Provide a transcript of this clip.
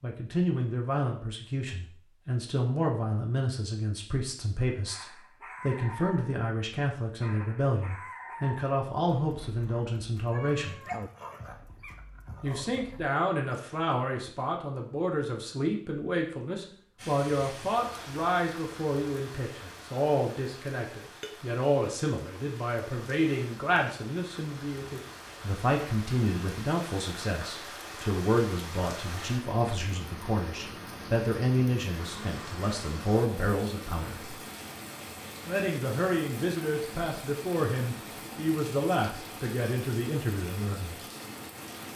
by continuing their violent persecution and still more violent menaces against priests and papists. They confirmed the Irish Catholics in their rebellion and cut off all hopes of indulgence and toleration. You sink down in a flowery spot on the borders of sleep and wakefulness, while your thoughts rise before you in pictures, all disconnected, yet all assimilated by a pervading gladsomeness and beauty. The fight continued with doubtful success, till word was brought to the chief officers of the Cornish that their ammunition was spent to less than 4 barrels of powder. Letting the hurrying visitors pass before him, he was the last to get into the interview room.